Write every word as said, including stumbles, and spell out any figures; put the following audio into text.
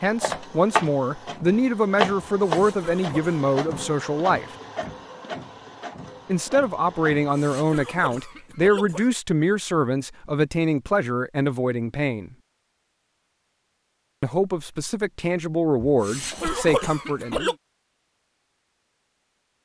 Hence, once more, the need of a measure for the worth of any given mode of social life. Instead of operating on their own account, they are reduced to mere servants of attaining pleasure and avoiding pain. In hope of specific tangible rewards, say comfort and